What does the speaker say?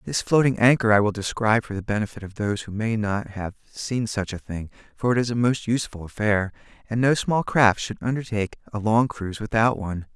This floating anchor I will describe for the benefit of those who may not have seen such a thing, for it is a most useful affair, and no small craft should undertake a long cruise without one.